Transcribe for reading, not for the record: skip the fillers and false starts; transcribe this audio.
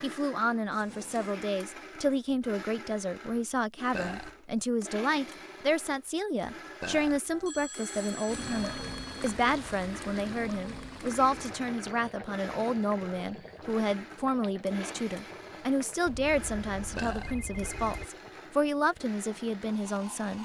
He flew on and on for several days, till he came to a great desert where he saw a cavern, and to his delight, there sat Celia, sharing the simple breakfast of an old hermit. His bad friends, when they heard him, resolved to turn his wrath upon an old nobleman who had formerly been his tutor, and who still dared sometimes to tell the prince of his faults, for he loved him as if he had been his own son.